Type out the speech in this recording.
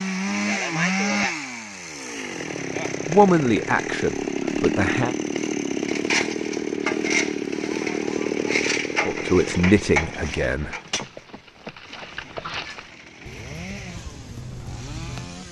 Womanly action with the hand to its knitting again.